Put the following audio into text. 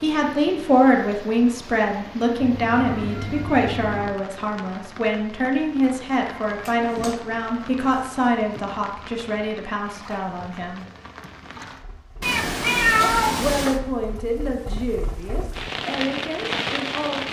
He had leaned forward with wings spread, looking down at me to be quite sure I was harmless, when, turning his head for a final look round, he caught sight of the hawk just ready to pounce down on him. Well appointed, luxurious, elegant,